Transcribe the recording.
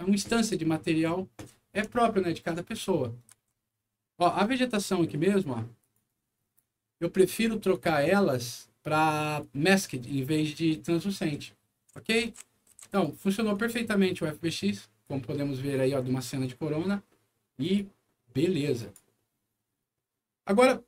uma instância de material, é próprio, né, de cada pessoa. Ó, a vegetação aqui mesmo, ó, eu prefiro trocar elas para masked em vez de translucente, ok? Então, funcionou perfeitamente o FBX, como podemos ver aí, ó, de uma cena de corona, e beleza. Agora,